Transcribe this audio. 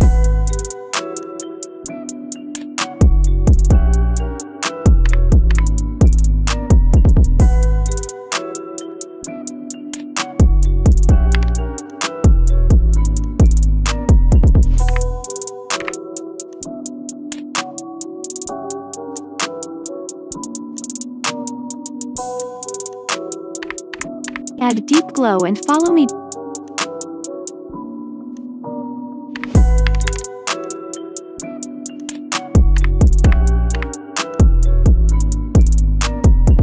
Add deep glow and follow me.